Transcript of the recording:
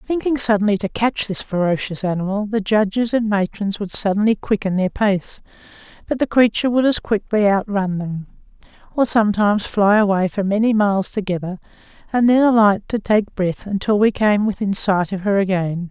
Thinking suddenly to catch this ferocious animal, the judges and matrons would suddenly quicken their pace, but the creature would as quickly outrun them, or sometimes fly away for many miles together, and then alight to take breath until we came within sight of her again.